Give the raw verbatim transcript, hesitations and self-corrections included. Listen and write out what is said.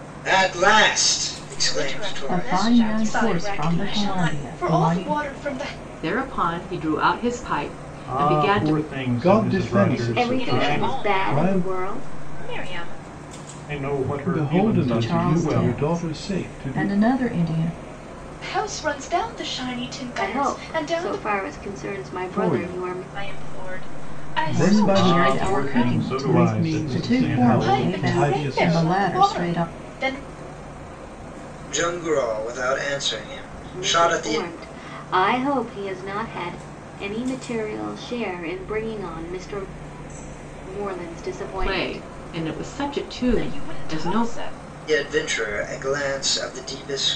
At last! Exclaimed Torres. A fine-young horse from the Columbia. For all the water from the... Thereupon he drew out his pipe and ah, began to... Things God defends everything is bad in the world. Miriam. I know what her beholden unto you well. Your daughter is safe to do. And another Indian. The house runs down the shiny tin gutters and down so the... far as concerns my brother, you are... I implored. I then by the right our cutting so to I, me the two forward laid out and the ladder straight up. Then Jung Gural, without answering him, shot at the... I hope he has not had any material share in bringing on Mister Moreland's disappointment. Play, and it was such a tune, there's no... The adventurer, a glance of the deepest